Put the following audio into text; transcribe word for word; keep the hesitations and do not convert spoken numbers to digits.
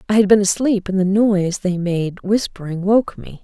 I had been asleep, and the noise they made whispering woke me.